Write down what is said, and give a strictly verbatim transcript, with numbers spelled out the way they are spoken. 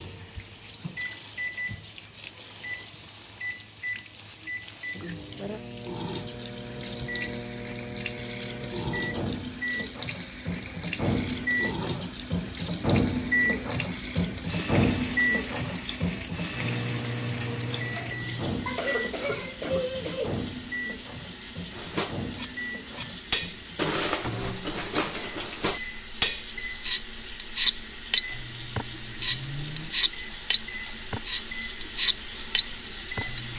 Tara.